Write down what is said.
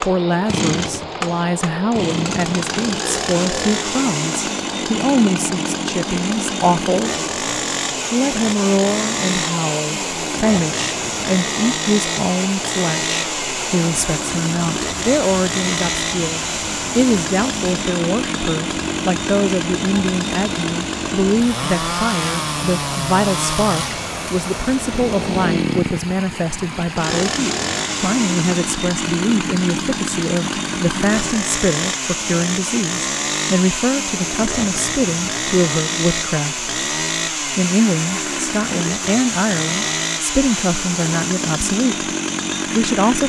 For Lazarus lies howling at his gates for a few crumbs. He only seeks chippings, offal. Let him roar and howl, famish, and eat his own flesh. He respects him not. Their origin is obscure. It is doubtful if their worshippers, like those of the Indian Agni, believed that fire, the vital spark, was the principle of life which was manifested by bodily heat. Pliny has expressed belief in the efficacy of the fasting spittle for curing disease, and referred to the custom of spitting to avert witchcraft. In England, Scotland, and Ireland, spitting customs are not yet obsolete. We should also